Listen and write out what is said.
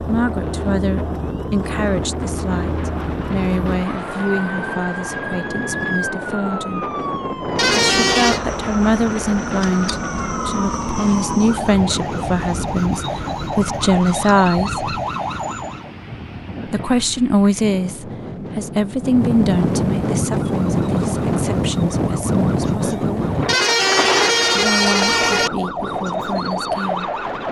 Margaret rather encouraged the slight, merry way of viewing her father's acquaintance with Mr. Thornton, but she felt that her mother was inclined to look upon this new friendship of her husband's with jealous eyes. The question always is, has everything been done to make the sufferings of these exceptions as small as possible? How long would it be before the brightness came?